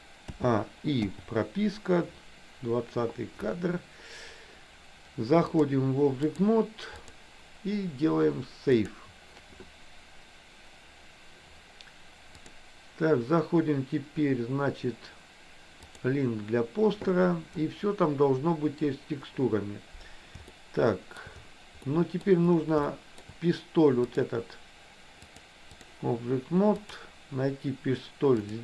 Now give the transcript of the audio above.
И прописка, 20 кадр. Заходим в Object Mode и делаем Save. Так, заходим теперь, значит, линк для постера. И все там должно быть с текстурами. Так, ну теперь нужно пистоль, вот этот Object Mode, найти пистоль.